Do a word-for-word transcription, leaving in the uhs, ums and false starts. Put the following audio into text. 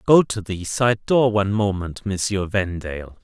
Go to the side door one moment, Monsieur Vendale.